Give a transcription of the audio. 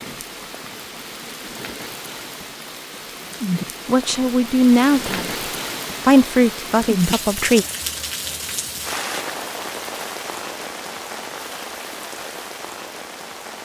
What shall we do now, Cat? Find fruit, bucket, top of tree.